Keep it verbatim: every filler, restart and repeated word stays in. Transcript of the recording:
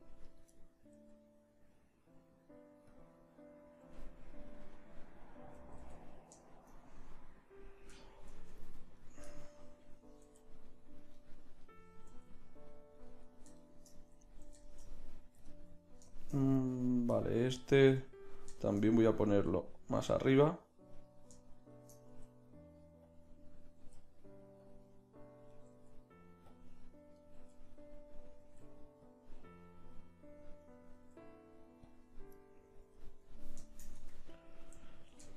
Mm, vale, este también voy a ponerlo más arriba.